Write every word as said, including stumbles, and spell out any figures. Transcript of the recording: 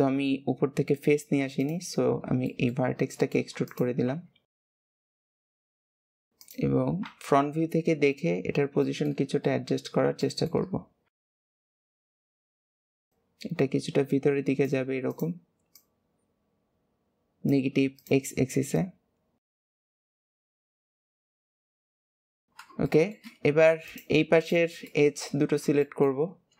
তো আমি উপর থেকে ফেস নিয়ে আসিনি, সো আমি এই ভার্টেক্সটাকে এক্সট্রুড করে দিলাম এবং ফ্রন্ট ভিউ থেকে দেখে এটার পজিশন কিছুটা অ্যাডজাস্ট করার চেষ্টা করব। এটা কিছুটা ভিতরের দিকে যাবে এরকম নেগেটিভ এক্স অ্যাক্সিসে। ওকে, এবার এই পাশের এজ দুটো সিলেক্ট করব